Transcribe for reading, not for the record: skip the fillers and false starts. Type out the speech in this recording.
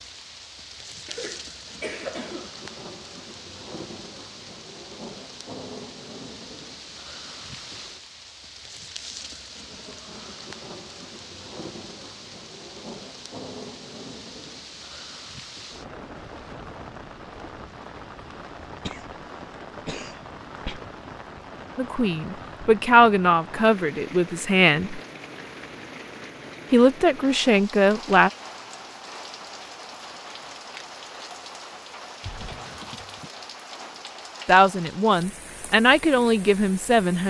The queen, but Kalganov covered it with his hand. He looked at Grushenka, laughed. $1,000 at once, and I could only give him $700.